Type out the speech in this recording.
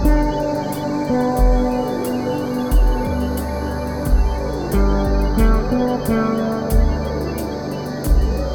(no speech)